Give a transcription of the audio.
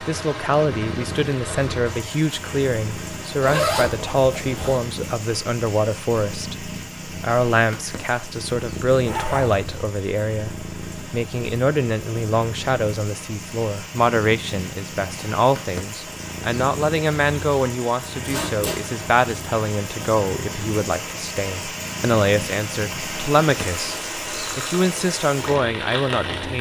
This locality, we stood in the center of a huge clearing, surrounded by the tall tree forms of this underwater forest. Our lamps cast a sort of brilliant twilight over the area, making inordinately long shadows on the sea floor. Moderation is best in all things, and not letting a man go when he wants to do so is as bad as telling him to go if he would like to stay. Menelaus answered, Telemachus, if you insist on going, I will not detain